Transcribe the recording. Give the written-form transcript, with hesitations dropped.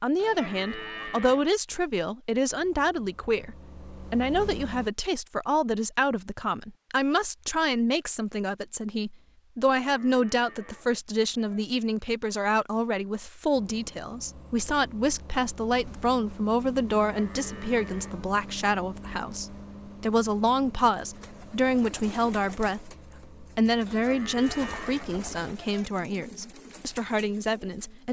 On the other hand, although it is trivial, it is undoubtedly queer, and I know that you have a taste for all that is out of the common. I must try and make something of it, said he, though I have no doubt that the first edition of the evening papers are out already with full details. We saw it whisk past the light thrown from over the door and disappear against the black shadow of the house. There was a long pause, during which we held our breath, and then a very gentle creaking sound came to our ears. Mr. Harding's evidence,